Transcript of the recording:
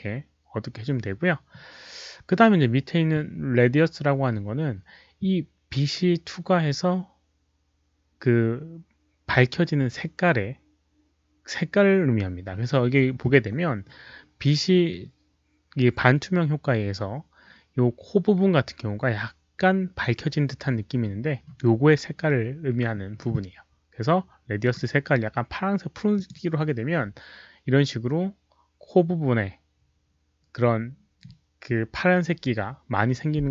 이렇게 어둡게 해주면 되고요. 그 다음에 이제 밑에 있는 레디어스라고 하는 거는 이 빛이 투과해서 그 밝혀지는 색깔을 의미합니다. 그래서 여기 보게 되면 빛이 반투명 효과에 의해서 요 코 부분 같은 경우가 약간 밝혀진 듯한 느낌이 있는데 요거의 색깔을 의미하는 부분이에요. 그래서 레디어스 색깔을 약간 파란색 푸른색으로 하게 되면 이런 식으로 코 부분에 그런 그 파란색기가 많이 생기는